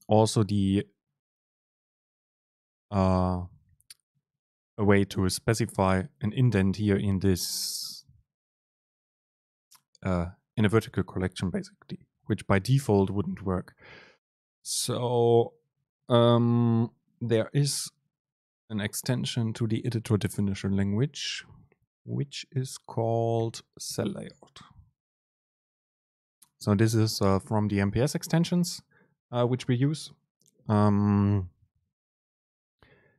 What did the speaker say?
also a way to specify an indent here in this in a vertical collection, basically, which by default wouldn't work. So there is an extension to the editor definition language, which is called cell layout. So this is from the MPS extensions, which we use.